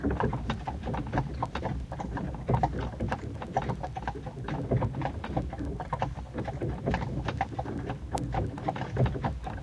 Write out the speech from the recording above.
(no speech)